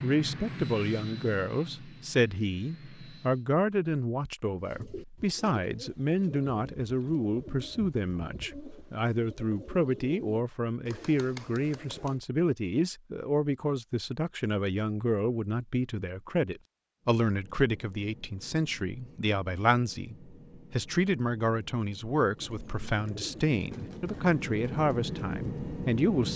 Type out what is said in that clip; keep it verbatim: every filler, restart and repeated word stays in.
"Respectable young girls," said he, "are guarded and watched over. Besides, men do not, as a rule, pursue them much, either through probity, or from a fear of grave responsibilities, or because the seduction of a young girl would not be to their credit." A learned critic of the eighteenth century, the Abbé Lanzi, has treated Margaritoni's works with profound disdain. "To the country at harvest time, and you will